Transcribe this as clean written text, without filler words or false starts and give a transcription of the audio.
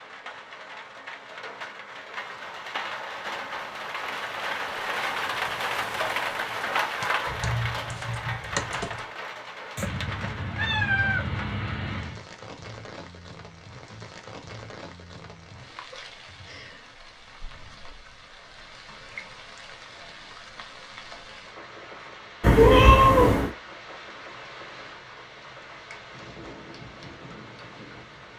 (no speech)